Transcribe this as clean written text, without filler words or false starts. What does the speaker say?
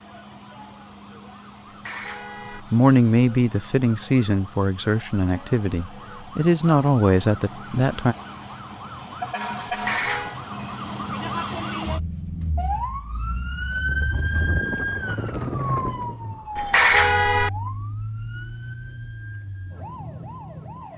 Morning may be the fitting season for exertion and activity. It is not always at that time.